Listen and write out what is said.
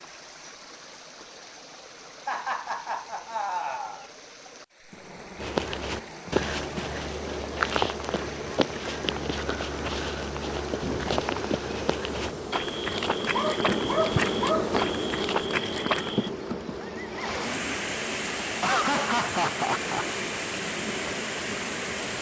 (no speech)